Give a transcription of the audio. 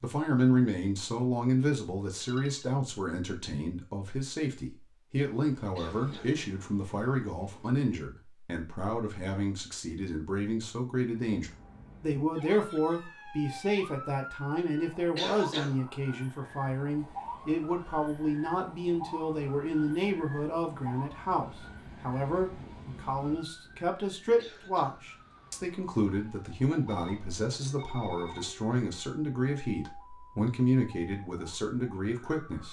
The fireman remained so long invisible that serious doubts were entertained of his safety. He at length, however, issued from the fiery gulf uninjured, and proud of having succeeded in braving so great a danger. They would, therefore, be safe at that time, and if there was any occasion for firing, it would probably not be until they were in the neighborhood of Granite House. However, the colonists kept a strict watch. They concluded that the human body possesses the power of destroying a certain degree of heat when communicated with a certain degree of quickness.